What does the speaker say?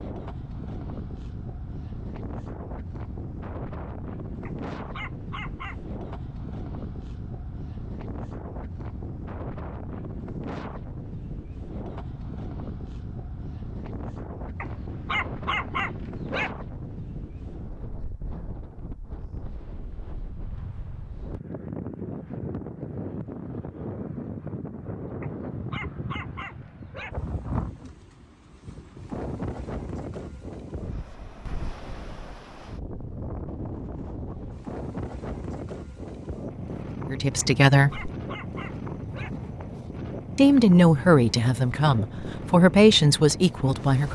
Tips together. Seemed in no hurry to have them come, for her patience was equaled by her